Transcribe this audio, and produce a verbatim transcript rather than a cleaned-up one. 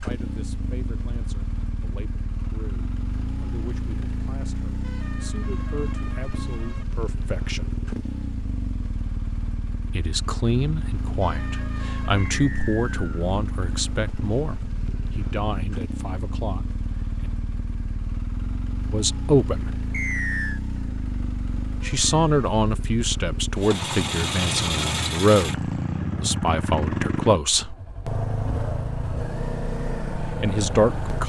Right of this favorite Lancer, the label grew, under which we had classed her, suited her to absolute perfection. It is clean and quiet. I'm too poor to want or expect more. He dined at five o'clock and was open. She sauntered on a few steps toward the figure advancing along the road. The spy followed her close, and his dark